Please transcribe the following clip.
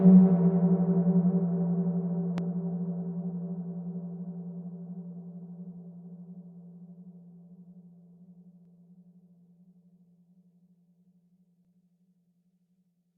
(no speech)